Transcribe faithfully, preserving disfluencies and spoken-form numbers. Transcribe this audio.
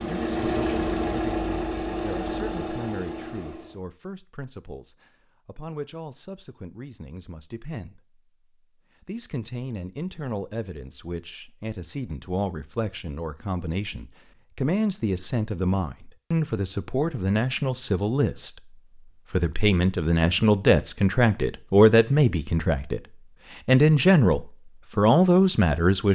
In dispositions of living, there are certain primary truths or first principles upon which all subsequent reasonings must depend. These contain an internal evidence which, antecedent to all reflection or combination, commands the assent of the mind for the support of the national civil list, for the payment of the national debts contracted or that may be contracted, and in general, for all those matters which